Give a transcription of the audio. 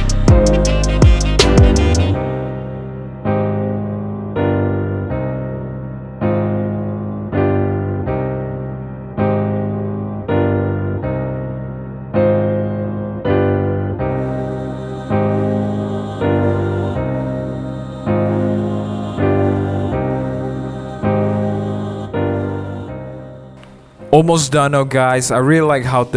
Almost done now, guys. I really like how